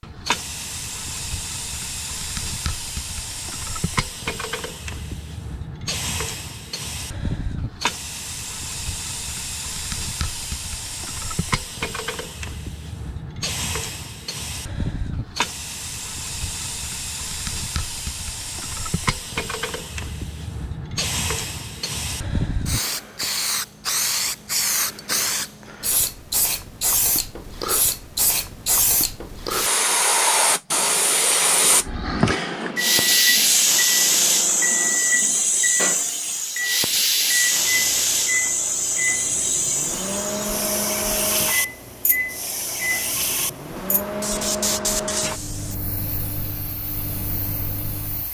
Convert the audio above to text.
(no speech)